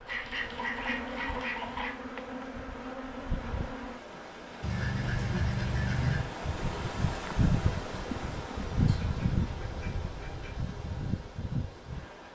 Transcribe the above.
(no speech)